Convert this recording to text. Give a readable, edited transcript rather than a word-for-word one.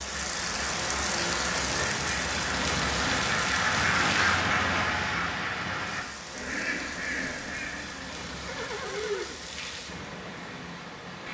(no speech)